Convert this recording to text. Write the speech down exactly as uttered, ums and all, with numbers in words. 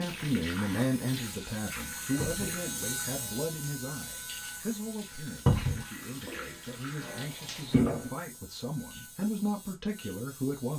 afternoon, a man enters the tavern who evidently had blood in his eye. His whole appearance seemed to indicate that he was anxious to see a fight with someone, and was not particular who it was.